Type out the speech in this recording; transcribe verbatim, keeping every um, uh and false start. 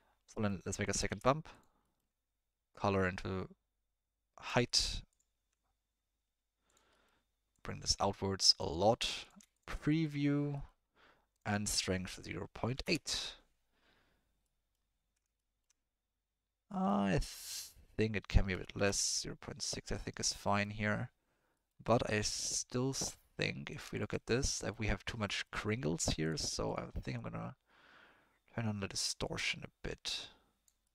So then let's make a second bump. Color into height. Bring this outwards a lot. Preview and strength zero point eight. I th think it can be a bit less. zero point six I think is fine here. But I still think if we look at this that we have too much crinkles here, so I think I'm gonna turn on the distortion a bit.